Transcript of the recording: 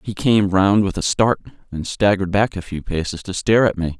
He came round with a start and staggered back a few paces to stare at me.